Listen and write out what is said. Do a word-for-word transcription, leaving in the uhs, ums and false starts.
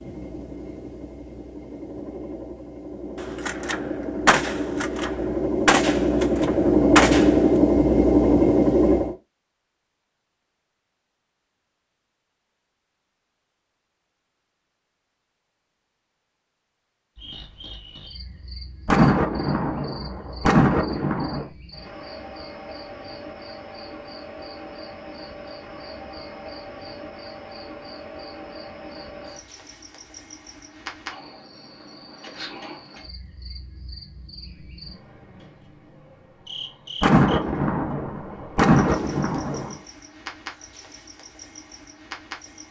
(no speech)